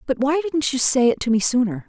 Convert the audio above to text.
But why didn't you say it to me sooner?